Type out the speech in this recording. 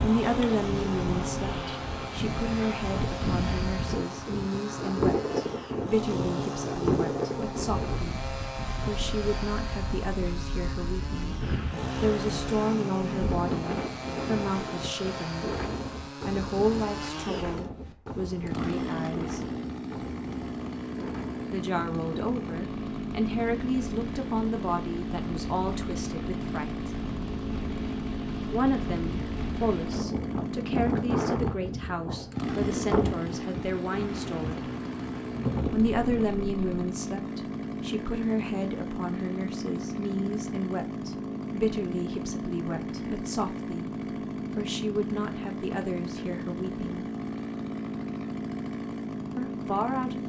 When the other lemony moon slept, she put her head upon her nurse's knees and wept, bitterly Hypsipyle wept, but softly, for she would not have the others hear her weeping. There was a storm in all her body, her mouth was shaken, and a whole life's trouble was in her great eyes. The jar rolled over, and Heracles looked upon the body that was all twisted with fright. One of them, Pholus, took Heracles to the great house where the centaurs had their wine stored. When the other Lemnian women slept, she put her head upon her nurse's knees and wept. Bitterly Hypsipyle wept, but softly, for she would not have the others hear her weeping. Far out of